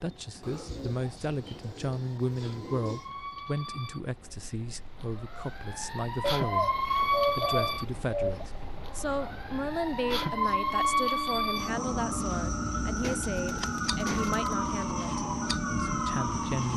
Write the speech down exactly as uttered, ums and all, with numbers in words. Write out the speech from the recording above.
Duchesses, the most delicate and charming women in the world, went into ecstasies over couplets like the following, addressed to the Federate. So Merlin bade a knight that stood afore him handle that sword, and he essayed, and he might not handle it. So